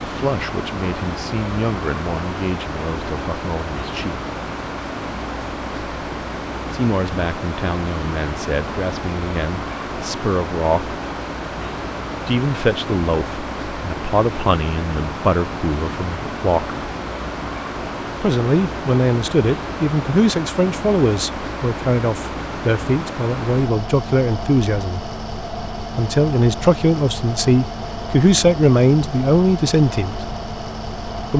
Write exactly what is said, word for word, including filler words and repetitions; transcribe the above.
flush which made him seem younger and more engaging rose to Throckmorton's cheek. "Seymour's back from town," the young man said, grasping again the spur of rock. Stephen fetched the loaf and a pot of honey and the butter cooler from the locker. Presently, when they understood it, even Cahusac's French followers were carried off their feet by that wave of jocular enthusiasm, until in his truculent obstinacy Cahusac remained the only dissentient. The